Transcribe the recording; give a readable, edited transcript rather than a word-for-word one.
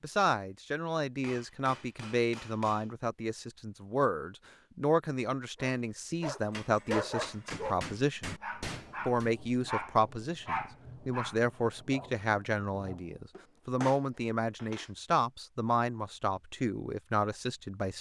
Besides, general ideas cannot be conveyed to the mind without the assistance of words, nor can the understanding seize them without the assistance of propositions, or make use of propositions. We must therefore speak to have general ideas. For the moment the imagination stops, the mind must stop too, if not assisted by